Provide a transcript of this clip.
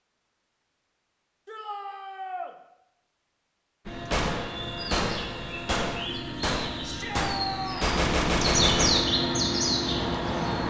(no speech)